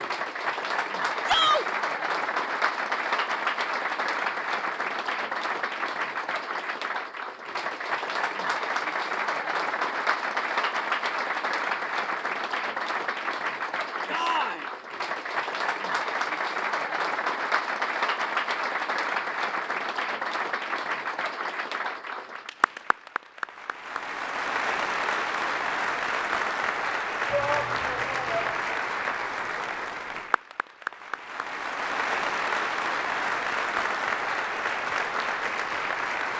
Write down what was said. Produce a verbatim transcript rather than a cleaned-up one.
(no speech)